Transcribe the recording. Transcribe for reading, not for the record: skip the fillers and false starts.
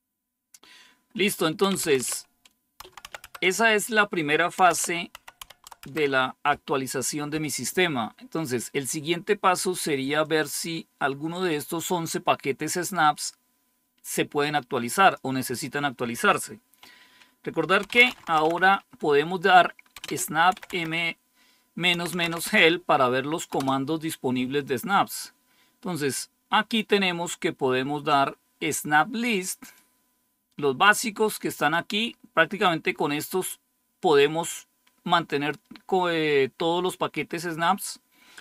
Listo, entonces, esa es la primera fase de la actualización de mi sistema. Entonces, el siguiente paso sería ver si alguno de estos 11 paquetes snaps se pueden actualizar o necesitan actualizarse. Recordar que ahora podemos dar snap m --help para ver los comandos disponibles de snaps. Entonces, aquí tenemos que podemos dar snap list. Los básicos que están aquí, prácticamente con estos podemos mantener todos los paquetes snaps.